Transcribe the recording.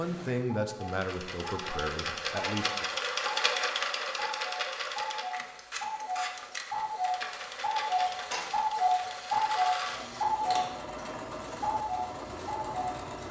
One thing that's the matter with Gopher Prairie, at least...